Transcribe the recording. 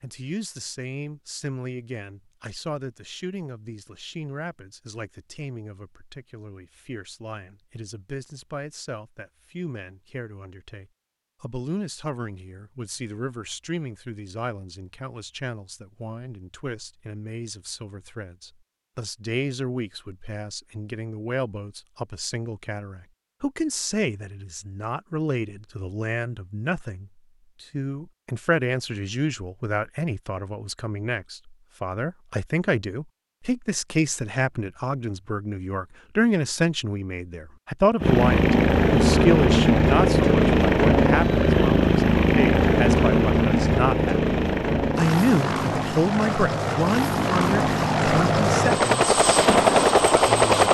And to use the same simile again, I saw that the shooting of these Lachine Rapids is like the taming of a particularly fierce lion. It is a business by itself that few men care to undertake. A balloonist hovering here would see the river streaming through these islands in countless channels that wind and twist in a maze of silver threads. Thus days or weeks would pass in getting the whaleboats up a single cataract. Who can say that it is not related to the land of nothing, And Fred answered as usual without any thought of what was coming next. Father, I think I do. Take this case that happened at Ogdensburg, New York, during an ascension we made there. I thought of Wyatt, whose skill is shown not so much by what happens while he's in the cage as by what does not happen. I knew to hold my breath 127